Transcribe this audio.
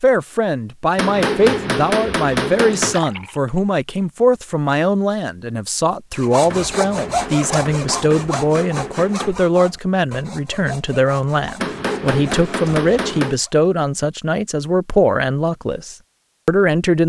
Fair friend, by my faith thou art my very son, for whom I came forth from my own land, and have sought through all this realm. These having bestowed the boy in accordance with their lord's commandment, returned to their own land. What he took from the rich he bestowed on such knights as were poor and luckless. Order entered in